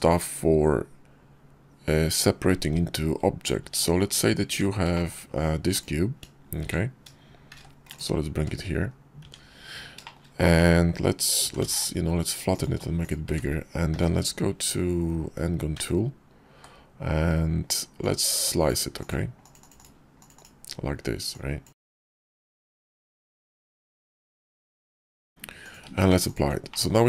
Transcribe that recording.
stuff for separating into objects. So let's say that you have this cube, okay? So let's bring it here, and let's flatten it and make it bigger, and then let's go to N-gon tool, and let's slice it, okay? Like this, right? And let's apply it. So now